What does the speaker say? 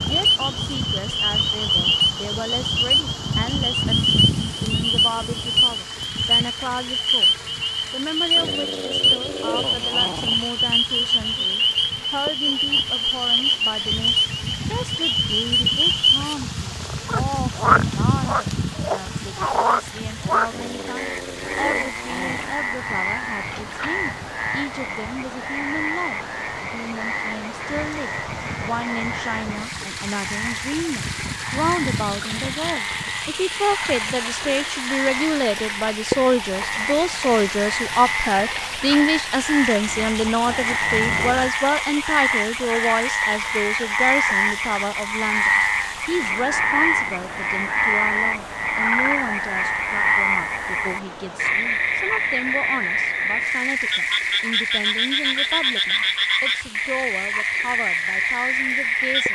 Yet obsequious as they were less ready and less attuned to win the barbecue power than a classic fort, the memory of which is still, after the lapse of more than 2 centuries, held in deep abhorrence by the nation, just with beautiful charm, awe, none, with costly and towering time. Every tree and every flower had its name. Each of them was a human life. The human flame still lit, one in China and another in Greenland, round about in the world. If it were fit that the state should be regulated by the soldiers, those soldiers who upheld the English ascendancy on the north of the Tweed were as well entitled to a voice as those who garrisoned the Tower of London. He is responsible for them to our Lord, and no one dares to crack them up before he gets through. Some of them were honest, but fanatical, independents and republicans. Its doors were covered by thousands of gazers.